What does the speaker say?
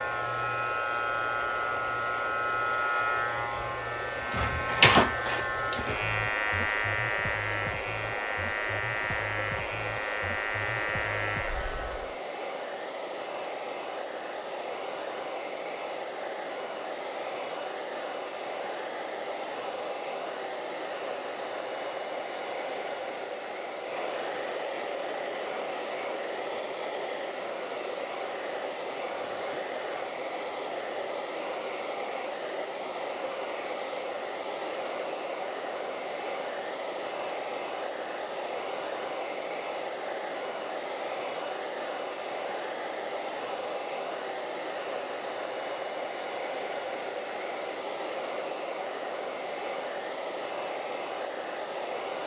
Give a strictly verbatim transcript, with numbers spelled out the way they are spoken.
(no speech)